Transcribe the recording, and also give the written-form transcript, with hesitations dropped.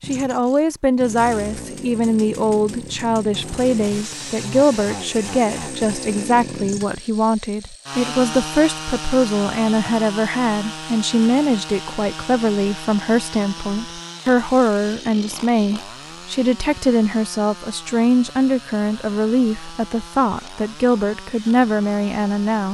She had always been desirous, even in the old, childish playdays, that Gilbert should get just exactly what he wanted. It was the first proposal Anna had ever had, and she managed it quite cleverly from her standpoint. Her horror and dismay, she detected in herself a strange undercurrent of relief at the thought that Gilbert could never marry Anna now.